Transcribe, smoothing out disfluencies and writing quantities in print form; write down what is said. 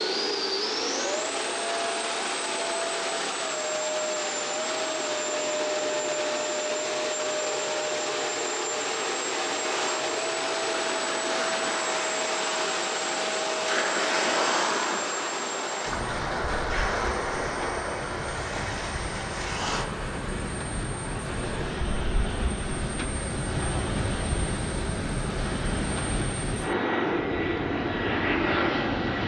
(no speech)